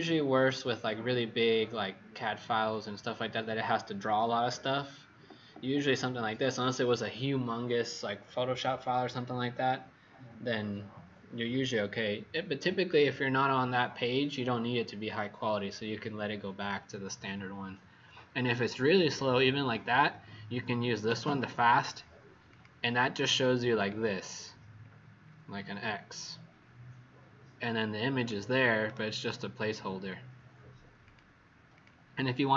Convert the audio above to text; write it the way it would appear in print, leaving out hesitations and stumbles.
usually worse with like really big like CAD files and stuff like that it has to draw a lot of stuff. Usually something like this, unless it was a humongous like Photoshop file or something like that, then you're usually okay. But typically if you're not on that page, you don't need it to be high quality, so you can let it go back to the standard one. And if it's really slow, even like that, you can use this one, the fast, and that just shows you like this, like an X. And then the image is there, but it's just a placeholder. And if you want